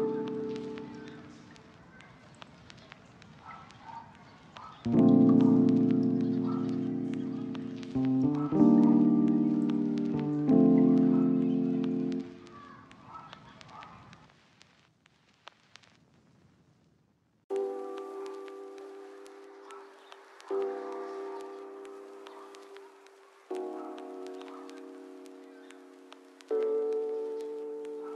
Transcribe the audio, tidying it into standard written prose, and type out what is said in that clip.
(no speech)